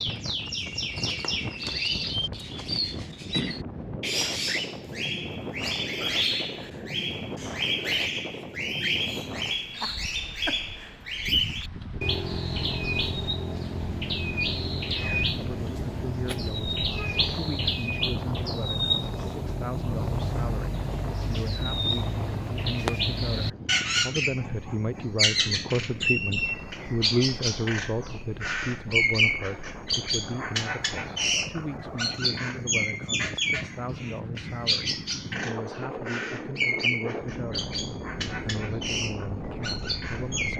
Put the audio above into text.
The benefit he might derive from the course of treatment he would lose as a result of the disputes about Bonaparte, which would be inevitable. 2 weeks when she was under the weather cost $6,000 salary. There was half a week he couldn't do any work without her. And the religion of the cat,